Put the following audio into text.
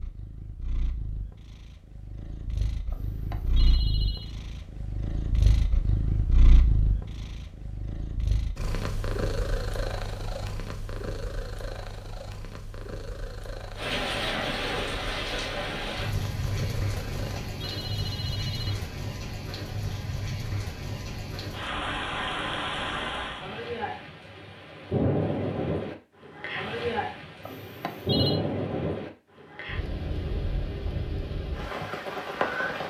(no speech)